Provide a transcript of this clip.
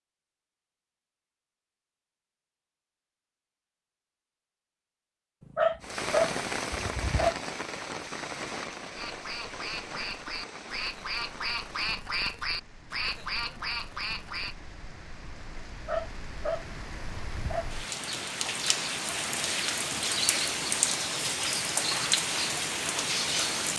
(no speech)